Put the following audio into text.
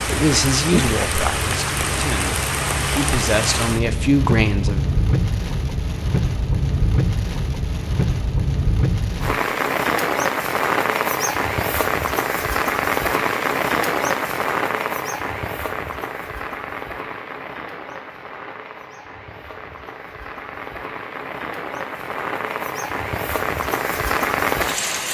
It was his usual practice to pretend he possessed only a few grains of